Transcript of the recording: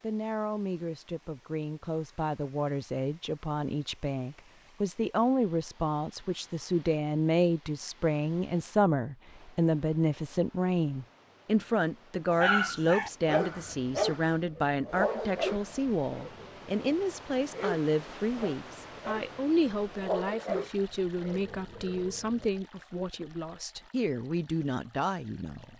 The narrow, meager strip of green close by the water's edge upon each bank was the only response which the Soudan made to spring and summer and the beneficent rain. In front, the garden slopes down to the sea, surrounded by an architectural seawall. And in this place I lived 3 weeks. I only hope that life in the future will make up to you something of what you've lost. Here we do not die, you know.